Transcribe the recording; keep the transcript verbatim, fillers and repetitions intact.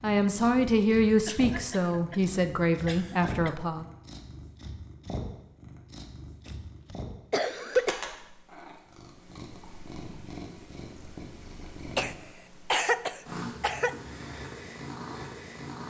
"I am sorry to hear you speak so," he said gravely, after a pause.